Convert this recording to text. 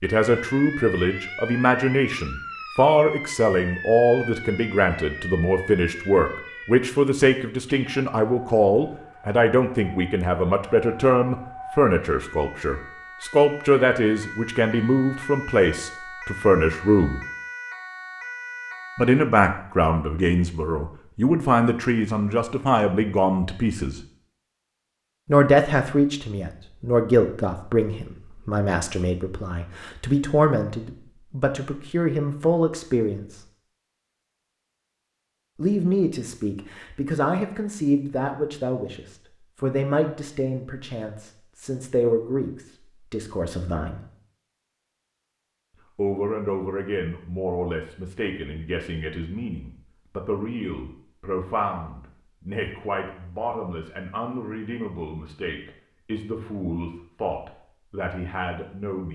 It has a true privilege of imagination, far excelling all that can be granted to the more finished work, which for the sake of distinction I will call, and I don't think we can have a much better term, furniture sculpture. Sculpture, that is, which can be moved from place to furnish room. But in a background of Gainsborough, you would find the trees unjustifiably gone to pieces. Nor death hath reached him yet, nor guilt doth bring him, my master made reply, to be tormented, but to procure him full experience. Leave me to speak, because I have conceived that which thou wishest, for they might disdain perchance, since they were Greeks, discourse of thine. Over and over again, more or less mistaken in guessing at his meaning, but the real, profound, nay, quite bottomless and unredeemable mistake is the fool's thought that he had no meaning.